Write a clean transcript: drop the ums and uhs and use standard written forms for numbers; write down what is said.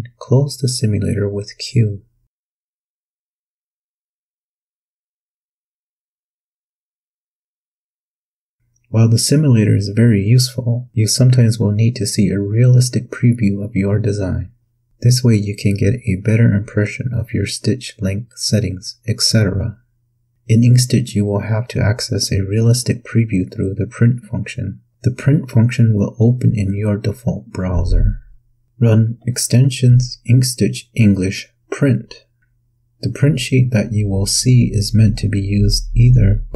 Close the simulator with Q. While the simulator is very useful, you sometimes will need to see a realistic preview of your design. This way you can get a better impression of your stitch length settings, etc. In Inkstitch, you will have to access a realistic preview through the print function. The print function will open in your default browser. Run extensions Inkstitch English print. The print sheet that you will see is meant to be used either